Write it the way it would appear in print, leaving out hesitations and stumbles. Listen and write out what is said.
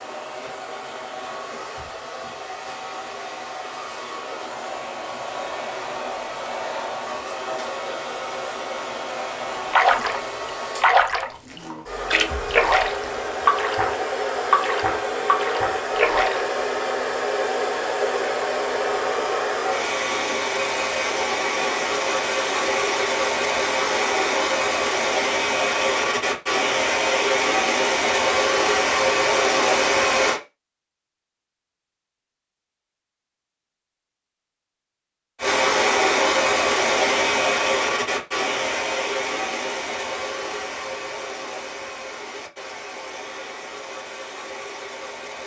(no speech)